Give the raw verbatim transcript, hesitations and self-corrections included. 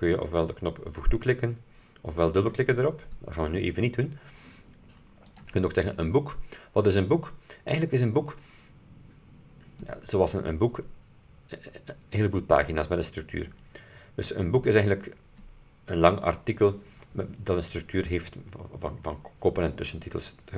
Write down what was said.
kun je ofwel de knop voeg toeklikken, ofwel dubbelklikken erop. Dat gaan we nu even niet doen. Je kunt ook zeggen een boek. Wat is een boek? Eigenlijk is een boek, ja, zoals een, een boek, een heleboel pagina's met een structuur. Dus een boek is eigenlijk een lang artikel dat een structuur heeft van, van koppen en tussentitels.